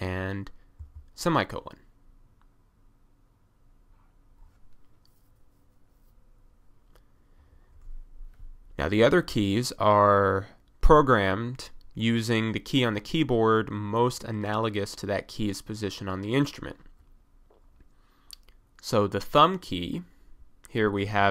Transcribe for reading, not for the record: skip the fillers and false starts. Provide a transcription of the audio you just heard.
and semicolon. Now the other keys are programmed using the key on the keyboard most analogous to that key's position on the instrument. So the thumb key, here we have